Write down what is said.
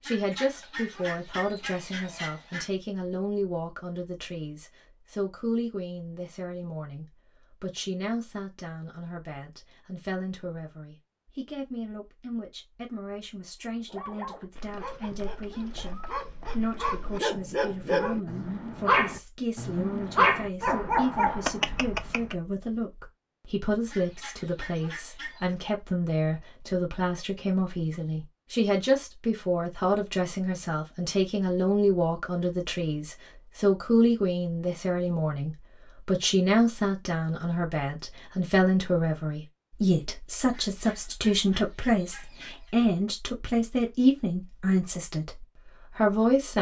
She had just before thought of dressing herself and taking a lonely walk under the trees, so coolly green this early morning, but she now sat down on her bed and fell into a reverie. He gave me a look in which admiration was strangely blended with doubt and apprehension, not because she was a beautiful woman, for he scarcely honoured her face or even her superb figure with a look. He put his lips to the place and kept them there till the plaster came off easily. She had just before thought of dressing herself and taking a lonely walk under the trees, so coolly green this early morning, but she now sat down on her bed and fell into a reverie. Yet such a substitution took place, and took place that evening, I insisted. Her voice